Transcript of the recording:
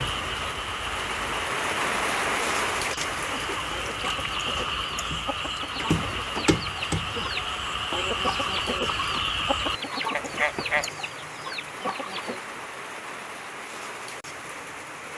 (no speech)